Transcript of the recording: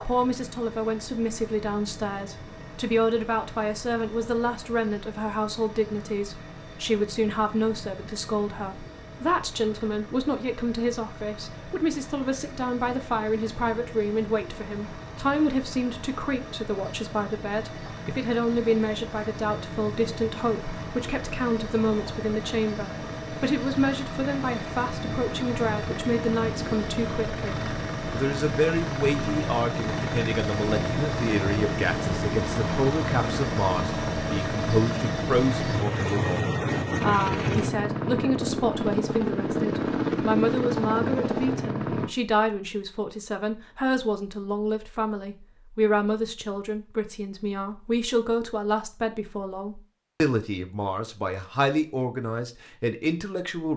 Poor Mrs. Tulliver went submissively downstairs. To be ordered about by a servant was the last remnant of her household dignities. She would soon have no servant to scold her. That gentleman was not yet come to his office. Would Mrs. Tulliver sit down by the fire in his private room and wait for him? Time would have seemed to creep to the watchers by the bed, if it had only been measured by the doubtful, distant hope which kept count of the moments within the chamber. But it was measured for them by a fast approaching dread which made the nights come too quickly. There is a very weighty argument depending on the molecular theory of gases against the polar caps of Mars being composed of frozen water. Ah, he said, looking at a spot where his finger rested. My mother was Margaret Beaton. She died when she was 47. Hers wasn't a long-lived family. We're our mother's children, Britty and me are. We shall go to our last bed before long. Of Mars by a highly organised and intellectual